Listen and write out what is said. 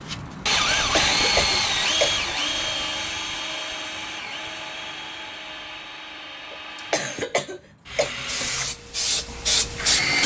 (no speech)